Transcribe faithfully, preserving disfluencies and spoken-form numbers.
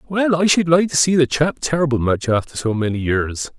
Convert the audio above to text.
Well, I should like to see the chap terrible match after so many years.